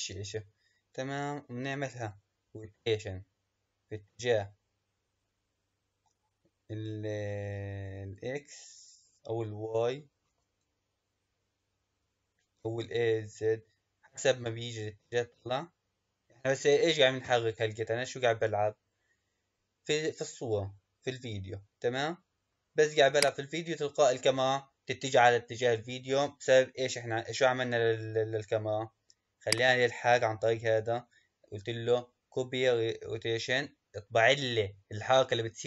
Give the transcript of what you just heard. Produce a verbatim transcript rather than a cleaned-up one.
الشاشة. تمام. بنعملها روتيشن في اتجاه الاكس او الواي او الاي زد حسب ما بيجي الاتجاه طلع. احنا بس ايش قاعد بنحرك هالقطعة، انا شو قاعد بلعب في في الصورة في الفيديو. تمام. بس قاعد بلعب في الفيديو تلقاء الكاميرا تتجه على اتجاه الفيديو. بسبب ايش احنا شو عملنا للكاميرا؟ خلينا يلحق عن طريق هذا، قلت له كوبي روتيشن، اطبع لي الحركة اللي بتصير